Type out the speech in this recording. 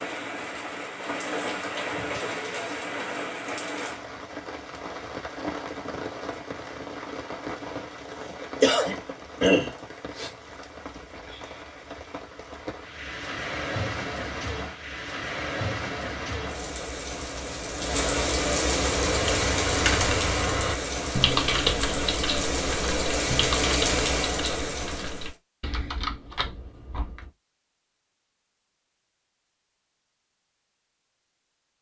(no speech)